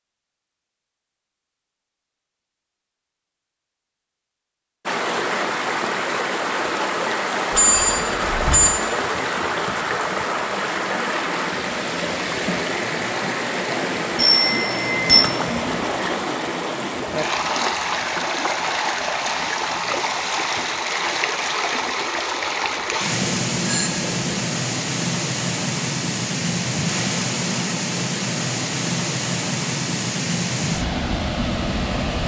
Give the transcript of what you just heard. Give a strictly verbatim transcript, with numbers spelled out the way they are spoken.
(no speech)